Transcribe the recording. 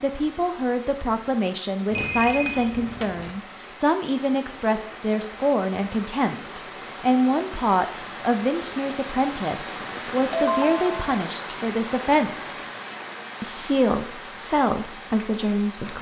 The people heard the proclamation with silence and concern. Some even expressed their scorn and contempt, and one Pot, a vintner's apprentice, was severely punished for this offense. Fell, as the Germans would